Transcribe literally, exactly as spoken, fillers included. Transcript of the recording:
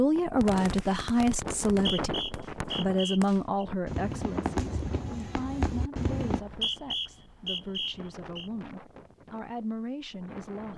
Julia arrived at the highest celebrity, but as among all her excellencies, we find not those of her sex, the virtues of a woman. Our admiration is lost